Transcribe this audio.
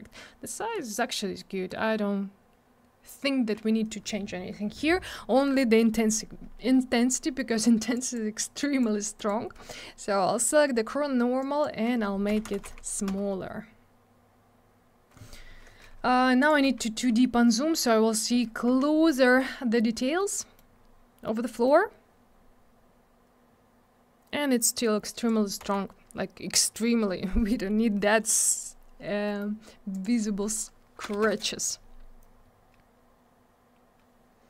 The size is actually good. I don't think that we need to change anything here, only the intensity, because intensity is extremely strong. So I'll select the current normal and I'll make it smaller. Now I need to 2D unzoom, so I will see closer the details of the floor. And it's still extremely strong, like extremely. We don't need that visible scratches.